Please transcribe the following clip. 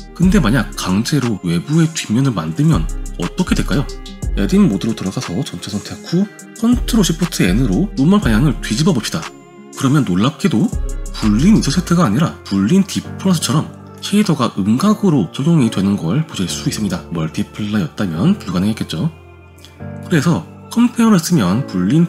근데 만약 강제로 외부의 뒷면을 만들면 어떻게 될까요? 에딧 모드로 들어가서 전체 선택 후 컨트롤 시프트 N으로 노멀 방향을 뒤집어 봅시다. 그러면 놀랍게도 불린 인터셉트가 아니라 불린 디퍼런스처럼 쉐이더가 음각으로 적용이 되는 걸 보실 수 있습니다. 멀티플라이였다면 불가능했겠죠. 그래서 컴페어를 쓰면 불린